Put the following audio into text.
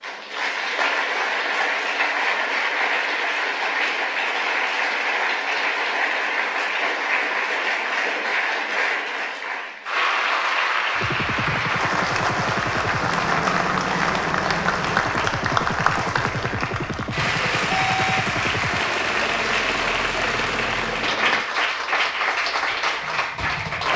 (no speech)